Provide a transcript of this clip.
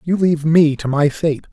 You leave me to my fate.